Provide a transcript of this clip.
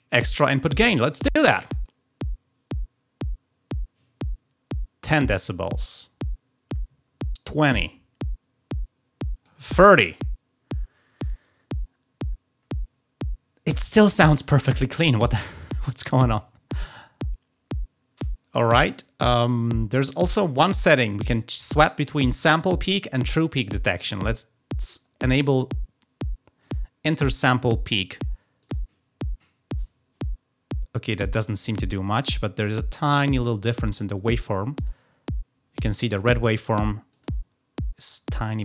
extra input gain. Let's do that. 10 decibels, 20, 30. It still sounds perfectly clean. What's going on? All right. There's also one setting. We can swap between sample peak and true peak detection. Let's enable intersample peak. Okay, that doesn't seem to do much, but there's a tiny little difference in the waveform. You can see the red waveform is tiny